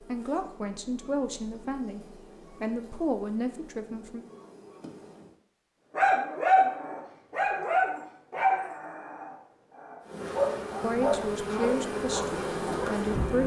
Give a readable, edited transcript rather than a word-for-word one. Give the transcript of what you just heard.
and Gluck went and dwelt in the valley, and the poor were never driven from. Way towards Pierre's Christian and improved.